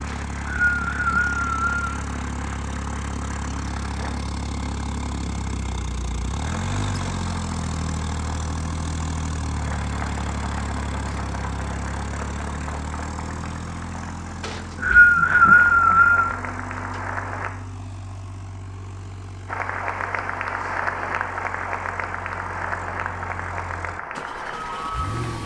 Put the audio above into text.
(no speech)